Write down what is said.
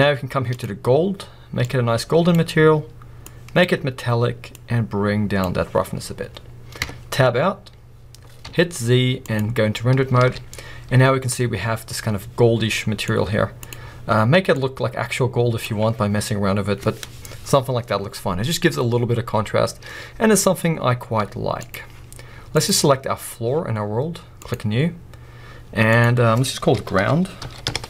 Now we can come here to the gold, make it a nice golden material, make it metallic, and bring down that roughness a bit. Tab out, hit Z, and go into rendered mode. And now we can see we have this kind of goldish material here. Make it look like actual gold if you want by messing around with it, but something like that looks fine. It just gives a little bit of contrast, and it's something I quite like. Let's just select our floor in our world, click new, and let's just call it ground.